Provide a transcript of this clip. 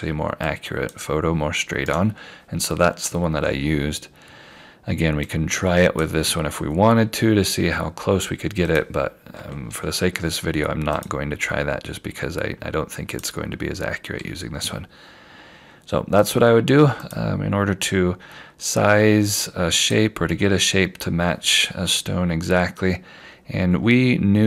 a more accurate photo, more straight on, and so that's the one that I used. Again, we can try it with this one if we wanted to see how close we could get it, but for the sake of this video, I'm not going to try that just because I don't think it's going to be as accurate using this one. So that's what I would do in order to size a shape or to get a shape to match a stone exactly. And we knew